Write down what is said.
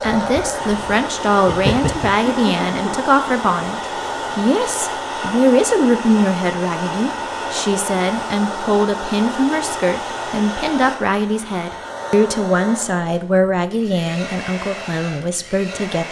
At this, the French doll ran to Raggedy Ann and took off her bonnet. "Yes, there is a rip in your head, Raggedy," she said, and pulled a pin from her skirt and pinned up Raggedy's head. Drew to one side where Raggedy Ann and Uncle Clem whispered together.